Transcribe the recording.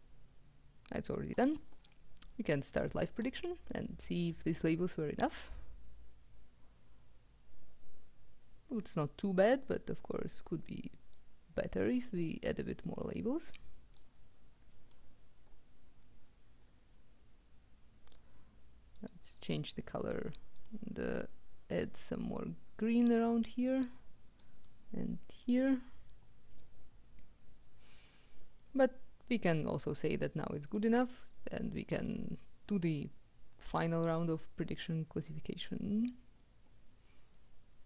That's already done. We can start live prediction and see if these labels were enough. It's not too bad, but of course could be better if we add a bit more labels. Let's change the color and add some more green around here and here. But we can also say that now it's good enough, and we can do the final round of prediction classification.